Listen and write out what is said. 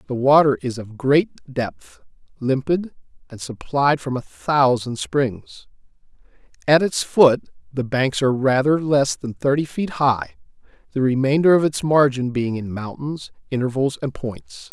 The water is of great depth, limpid, and supplied from 1,000 springs. At its foot, the banks are rather less than 30 feet high, the remainder of its margin being in mountains, intervals, and points.